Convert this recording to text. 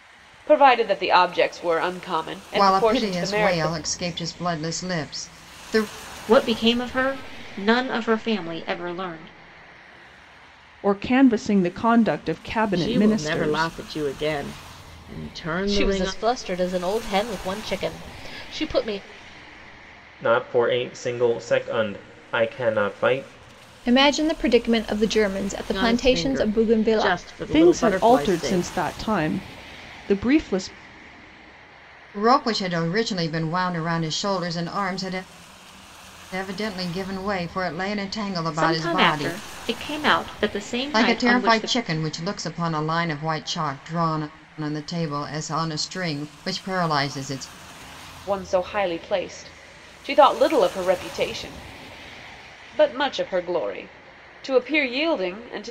provided that the objects were uncommon, and while a piteous wail escaped his bloodless lips. What became of her, none of her family ever learned. Or canvassing the conduct of cabinet ministers. She will never laugh at you again. And turn the ring. She was as flustered as an old hen with one chicken. She put me... Not for a single second. I cannot fight. Imagine the predicament of the Germans at the plantations of Bougainville. Things had altered since that time. The briefless rope which had originally been wound around his shoulders and arms had evidently given way, for it lay in a tangle about his body. After, it came out that the same night, like a terrified chicken which looks upon a line of white chalk drawn on the table as on a string which paralyzes its one so highly placed. She thought little of her reputation, but much of her glory. To appear yielding and to